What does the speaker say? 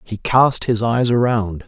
He cast his eyes around.